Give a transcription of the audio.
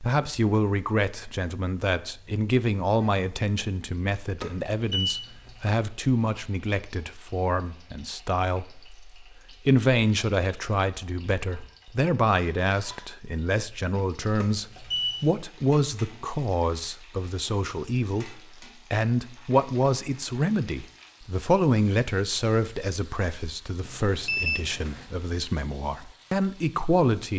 Perhaps you will regret, gentlemen, that in giving all my attention to method and evidence, I have too much neglected form and style. In vain should I have tried to do better. Thereby it asked, in less general terms, what was the cause of the social evil, and what was its remedy? The following letter served as a preface to the first edition of this memoir. Can equality